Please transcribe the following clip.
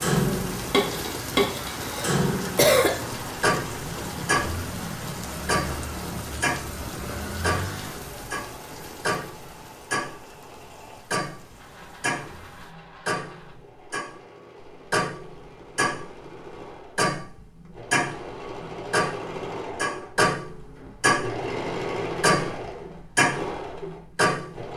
(no speech)